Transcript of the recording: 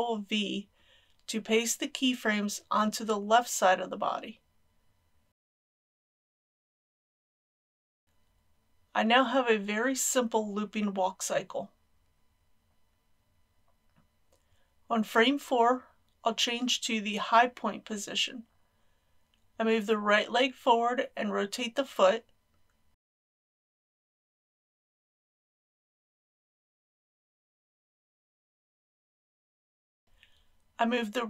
V to paste the keyframes onto the left side of the body. I now have a very simple looping walk cycle. On frame 4, I'll change to the high point position. I move the right leg forward and rotate the foot. I move the